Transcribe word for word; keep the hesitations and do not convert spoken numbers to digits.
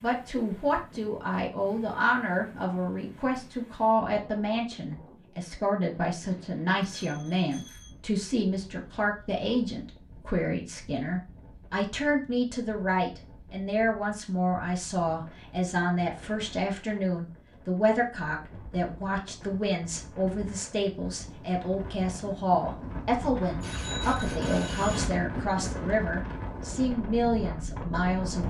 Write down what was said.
But to what do I owe the honor of a request to call at the mansion, escorted by such a nice young man, to see Mister Clark the agent?" queried Skinner. I turned me to the right, and there once more I saw, as on that first afternoon, the weathercock that watched the winds over the stables at Oldcastle Hall. Ethelwyn, up at the old house there across the river, seemed millions of miles away.